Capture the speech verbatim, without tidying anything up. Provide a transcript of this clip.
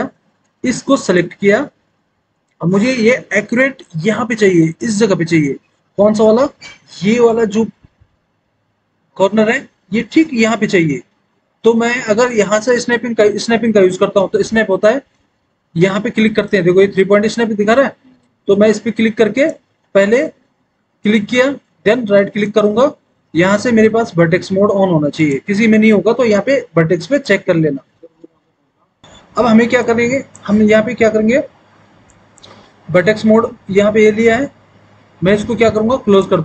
इसको सेलेक्ट किया। अब मुझे ये एक्यूरेट यहाँ पे चाहिए, इस जगह पे चाहिए। कौन सा वाला? ये वाला जो कॉर्नर है ये ठीक यहाँ पे चाहिए। तो मैं अगर यहाँ से स्नैपिंग का स्नैपिंग का यूज करता हूँ तो स्नैप होता है, यहाँ पे क्लिक करते हैं, देखो ये थ्री पॉइंट स्नैप दिखा रहा है। तो मैं इस पे क्लिक करके पहले क्लिक किया, देन राइट क्लिक करूंगा। यहाँ से मेरे पास वर्टेक्स मोड ऑन होना चाहिए, किसी में नहीं होगा तो यहाँ पे वर्टेक्स पे चेक कर लेना। अब हमें क्या करेंगे, हम यहाँ पे क्या करेंगे, वर्टेक्स मोड यहाँ पे ये लिया है, मैं इसको क्या करूंगा, क्लोज कर